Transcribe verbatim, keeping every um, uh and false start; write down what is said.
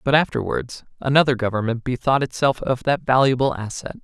But afterwards, another government bethought itself of that valuable asset.